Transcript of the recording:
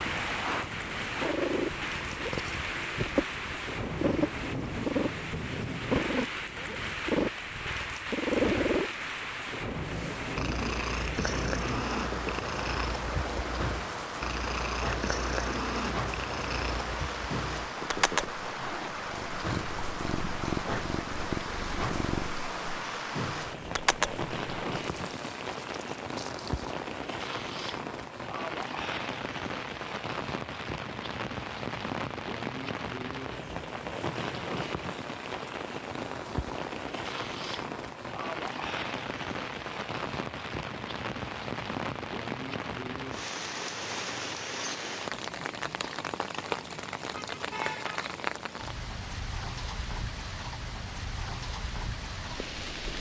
(no speech)